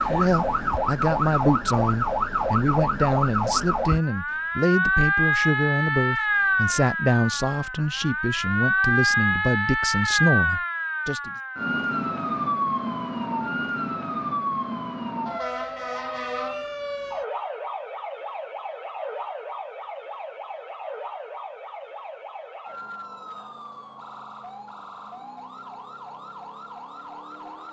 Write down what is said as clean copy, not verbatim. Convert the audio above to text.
Well, I got my boots on, and we went down and slipped in and laid the paper of sugar on the berth and sat down soft and sheepish and went to listening to Bud Dixon snore.